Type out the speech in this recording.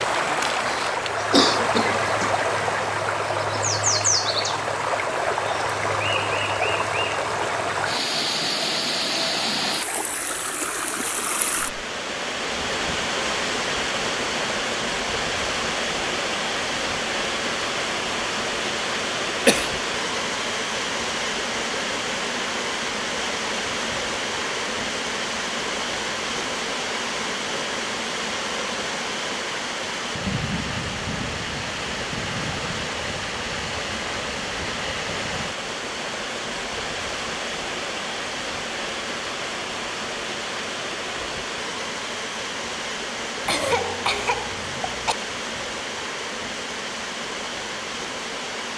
(no speech)